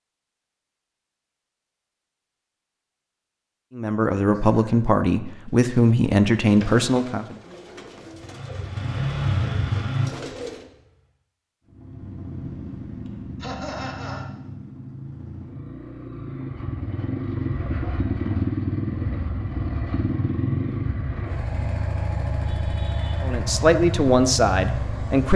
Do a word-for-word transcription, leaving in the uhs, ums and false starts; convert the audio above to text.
Member of the Republican Party, with whom he entertained personal confidence. Slightly to one side and quickly